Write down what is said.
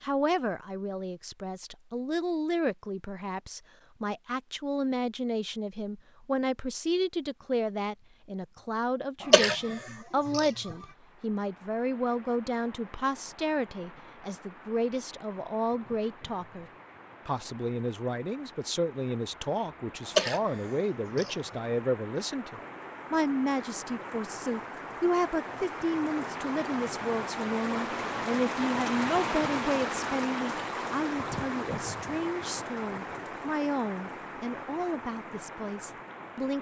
However, I really expressed, a little lyrically perhaps, my actual imagination of him when I proceeded to declare that, in a cloud of tradition, of legend, he might very well go down to posterity as the greatest of all great talkers. Possibly in his writings, but certainly in his talk, which is far and away the richest I have ever listened to. My Majesty, forsooth, you have but 15 minutes to live in this world, Sir Norman, and if you have no better way of spending it, I will tell you a strange story, my own, and all about this place. Blink